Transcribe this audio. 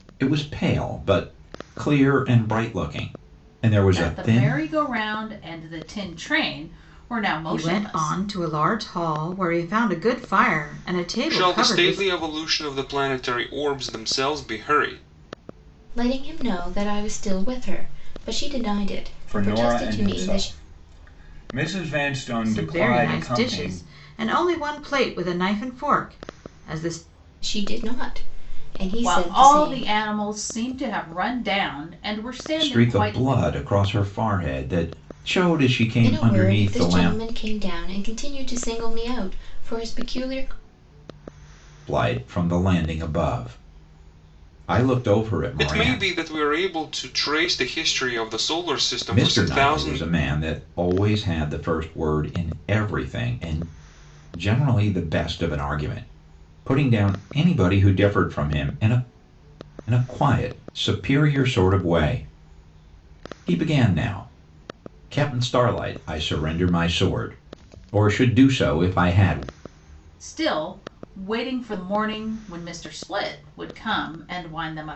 It was pale, but clear and bright looking. And there was the merry-go-round and the tin train were now motionless. He went on to a large hall where he found a good fire and a table covered with... Shall the stately evolution of the planetary orbs themselves be hurried? Letting him know that I was still with her, but she denied it. For Nora and himself. Mrs. Vanstone declined accompanying... dishes, and only one plate with a knife and fork. She did not. And he said the same. All the animals seemed to have run down and were standing streak of blood across her forehead that showed as she came underneath the lamp. This gentleman came down and continued to single me out for his peculiar light from the landing above. I looked over at Moran. It may be that we are able to trace the history of the solar system for 6,000... Mr. Knightley was a man that always had the first word in everything and generally the best of an argument, putting down anybody who differed from him in a quiet, superior sort of way. He began now. Captain Starlight, I surrender my sword, or should do so if I had. Still, waiting for the morning when Mr. Split would come and wind them up.